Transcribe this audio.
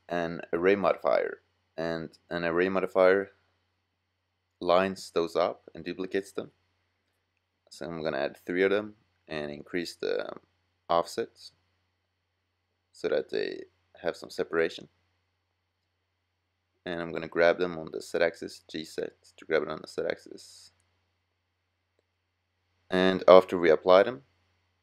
an array modifier, and an array modifier lines those up and duplicates them. So I'm going to add 3 of them and increase the offsets so that they have some separation. And I'm going to grab them on the z-axis, G-set, to grab it on the z-axis. And after we apply them,